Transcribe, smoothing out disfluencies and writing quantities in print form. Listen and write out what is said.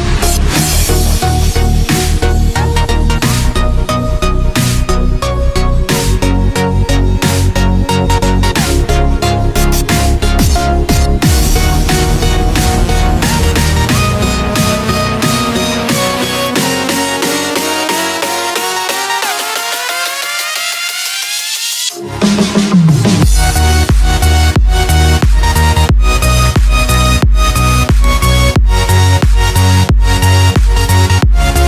(no speech)